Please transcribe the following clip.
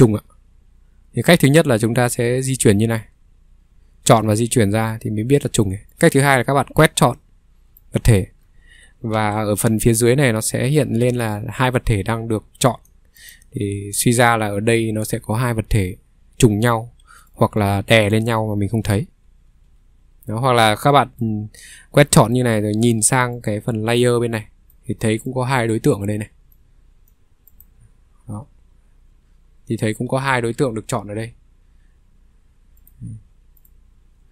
tung ạ. Thì cách thứ nhất là chúng ta sẽ di chuyển như này, chọn và di chuyển ra thì mới biết là trùng. Cách thứ hai là các bạn quét chọn vật thể, và ở phần phía dưới này nó sẽ hiện lên là 2 vật thể đang được chọn. Thì suy ra là ở đây nó sẽ có 2 vật thể trùng nhau hoặc là đè lên nhau mà mình không thấy. Đó, hoặc là các bạn quét chọn như này rồi nhìn sang cái phần layer bên này thì thấy cũng có 2 đối tượng ở đây này. Đó. Thì thấy cũng có 2 đối tượng được chọn ở đây.